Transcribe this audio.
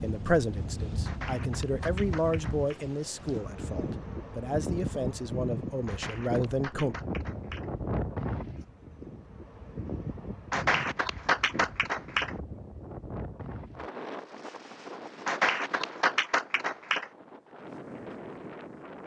In the present instance, I consider every large boy in this school at fault, but as the offense is one of omission rather than